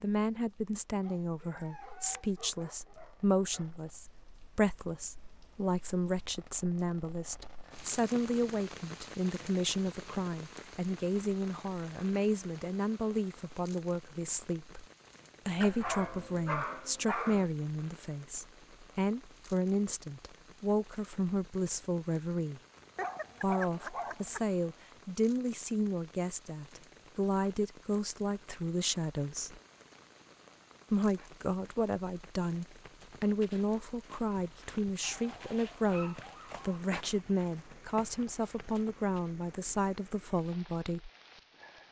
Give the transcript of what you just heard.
The man had been standing over her, speechless, motionless, breathless, like some wretched somnambulist, suddenly awakened in the commission of a crime, and gazing in horror, amazement, and unbelief upon the work of his sleep. A heavy drop of rain struck Marian in the face, and, for an instant, woke her from her blissful reverie. Far off, a sail, dimly seen or guessed at, glided ghost-like through the shadows. "My God, what have I done?" And with an awful cry between a shriek and a groan, the wretched man cast himself upon the ground by the side of the fallen body.